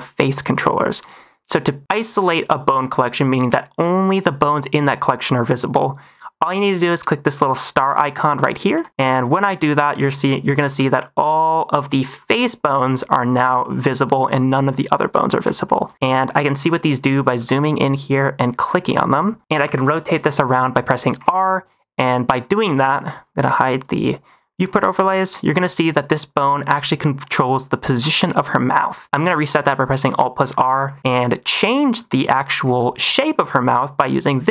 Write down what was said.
face controllers. So to isolate a bone collection, meaning that only the bones in that collection are visible, all you need to do is click this little star icon right here. And when I do that, you're going to see that all of the face bones are now visible and none of the other bones are visible. And I can see what these do by zooming in here and clicking on them. And I can rotate this around by pressing R. And by doing that, I'm going to hide the viewport overlays. You're going to see that this bone actually controls the position of her mouth. I'm going to reset that by pressing Alt+R and change the actual shape of her mouth by using this.